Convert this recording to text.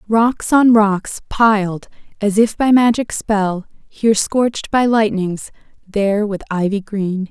Rocks on rocks piled, as if by magic spell, here scorched by lightnings, there with ivy green.